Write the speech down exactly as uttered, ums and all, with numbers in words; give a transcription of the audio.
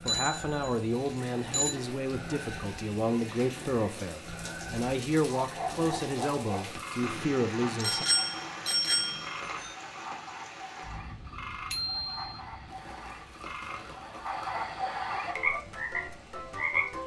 For half an hour the old man held his way with difficulty along the great thoroughfare, and I here walked close at his elbow through fear of losing sight.